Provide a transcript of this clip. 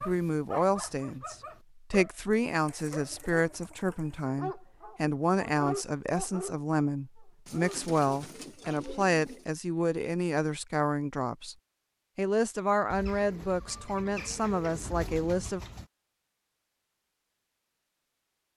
to remove oil stains. Take 3 ounces of spirits of turpentine and 1 ounce of essence of lemon. Mix well and apply it as you would any other scouring drops. A list of our unread books torments some of us like a list of